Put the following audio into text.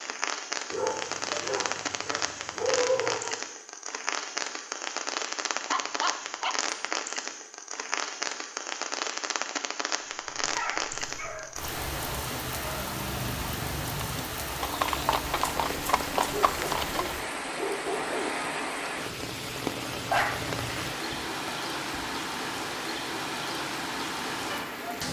(no speech)